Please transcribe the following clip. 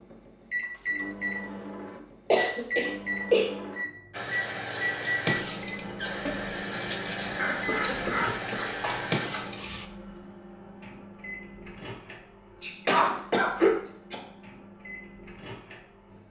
(no speech)